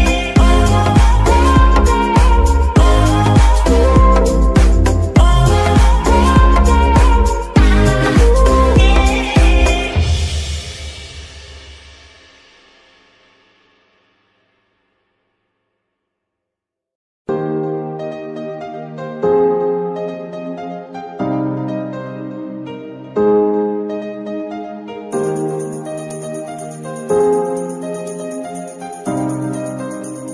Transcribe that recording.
(no speech)